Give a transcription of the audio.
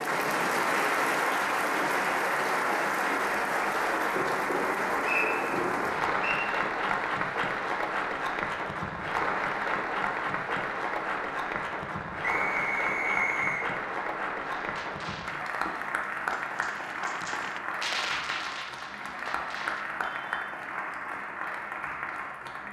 (no speech)